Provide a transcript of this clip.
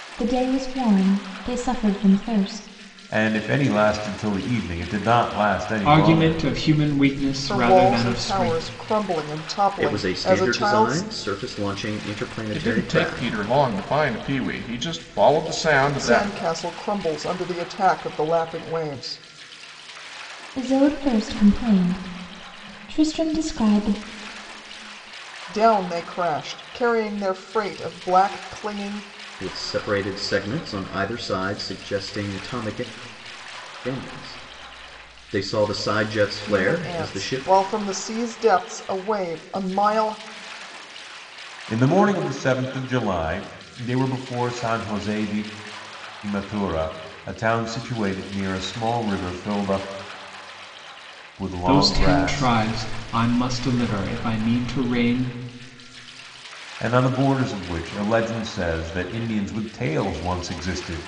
The day was warm. They suffered from thirst. And if any lasted till the evening, it did not last any longer. Argument of human weakness rather than of strength. Crumbling and toppling. It was a standard design, surface-launching interplanetary craft. It didn't take Peter long to find the Pee-wee. He just followed the sound of that. The sandcastle crumbles under the attack of the lapping waves. Isolde first complained. Tristram described. Down they crashed, carrying their freight of black, clinging, with separated segments on either side suggesting atomic engines. They saw the side jets flare as the ship... While from the sea's depths a wave, a mile... In the morning of the 7th of July, they were before San Jose de Matura, a town situated near a small river filled up with long grass. Those 10 tribes I must deliver if I mean to reign... and on the borders of which a legend says that Indians with tails once existed.